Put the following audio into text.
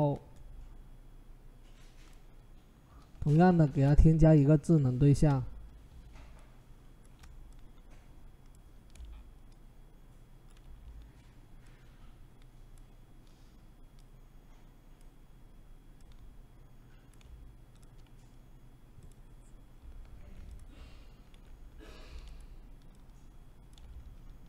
同样的给它添加一个智能对象。